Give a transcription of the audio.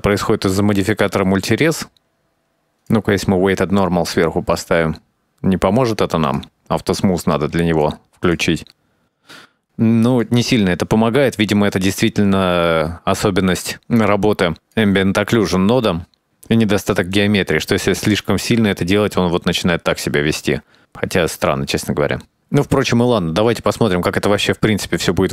происходит из-за модификатора multiRes. Ну-ка, если мы weighted normal сверху поставим, не поможет это нам? Автосмуз надо для него включить. Ну, не сильно это помогает. Видимо, это действительно особенность работы Ambient Occlusion нода и недостаток геометрии, что если слишком сильно это делать, он вот начинает так себя вести. Хотя странно, честно говоря. Ну, впрочем, и ладно, давайте посмотрим, как это вообще в принципе все будет